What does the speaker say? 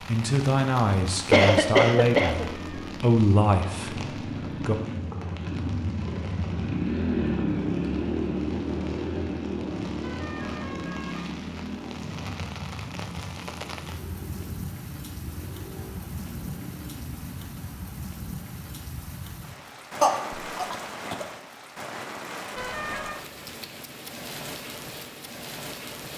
Into thine eyes gazed I later, O life, God.